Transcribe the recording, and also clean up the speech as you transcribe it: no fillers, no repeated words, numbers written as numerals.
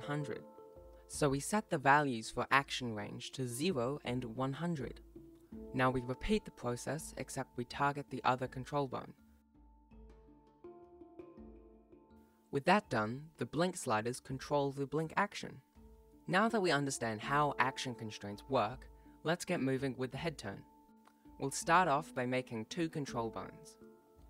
100. So we set the values for action range to 0 and 100. Now we repeat the process, except we target the other control bone. With that done, the blink sliders control the blink action. Now that we understand how action constraints work, let's get moving with the head turn. We'll start off by making 2 control bones.